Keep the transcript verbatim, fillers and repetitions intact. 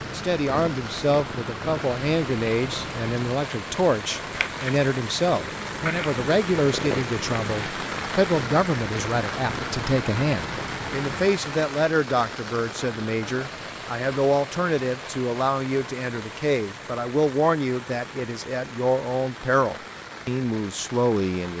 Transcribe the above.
Instead, he armed himself with a couple hand grenades and an electric torch and entered himself. Whenever the regulars get into trouble, federal government is rather apt to take a hand. In the face of that letter, Doctor Bird, said the major, I have no alternative to allowing you to enter the cave, but I will warn you that it is at your own peril. He moved slowly and